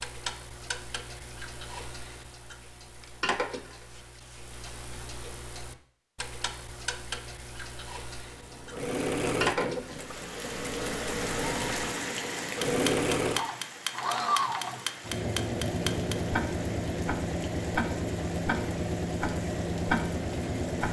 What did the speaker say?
(no speech)